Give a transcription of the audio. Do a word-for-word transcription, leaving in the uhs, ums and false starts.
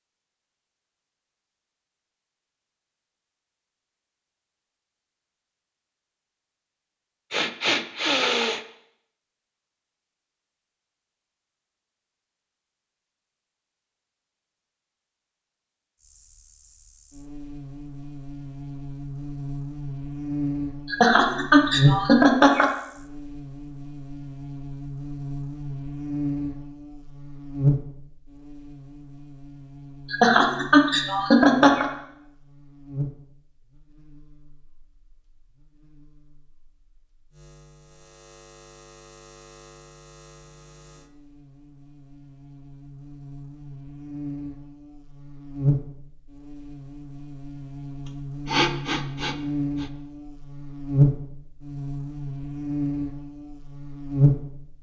(no speech)